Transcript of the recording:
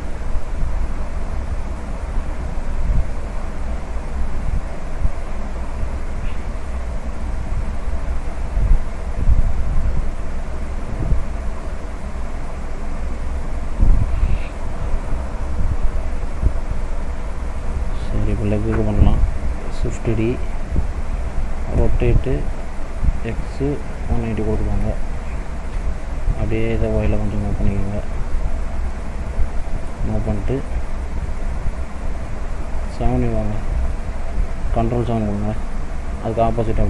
சரி, இப்போ லெக்குக்கு பண்ணலாம். ஷிஃப்ட் டி, ரொட்டேட்டு எக்ஸு 180 கொடுத்துக்கோங்க. அப்படியே இதை ஒயில் கொஞ்சம் மூவ் பண்ணிக்கோங்க. மூவ் பண்ணிட்டு 7 வாங்க, கண்ட்ரோல் 7 கொடுங்க. அதுக்கு ஆப்போசிட்